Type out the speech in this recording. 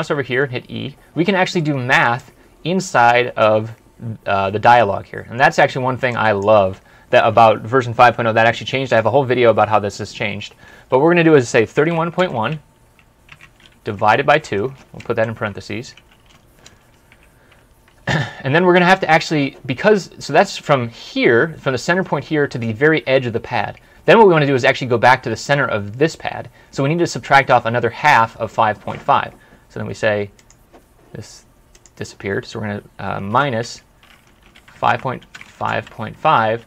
over here and hit E, we can actually do math inside of the dialogue here. And that's actually one thing I love about version 5.0 that actually changed. I have a whole video about how this has changed. But what we're going to do is say 31.1 divided by 2. We'll put that in parentheses. And then we're going to have to actually, so that's from here, from the center point here to the very edge of the pad. Then what we want to do is actually go back to the center of this pad. So we need to subtract off another half of 5.5. So then we say this disappeared. So we're going to minus 5.5.5